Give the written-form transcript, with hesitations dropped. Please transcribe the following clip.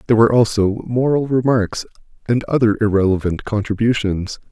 There were also moral remarks and other irrelevant contributions.